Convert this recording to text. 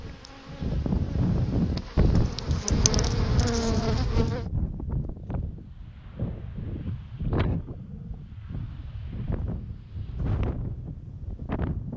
(no speech)